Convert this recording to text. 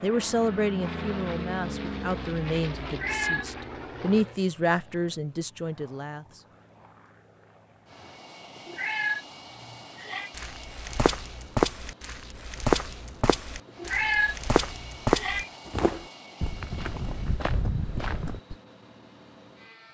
They were celebrating a funeral mass without the remains of the deceased, beneath these rafters and disjointed laths.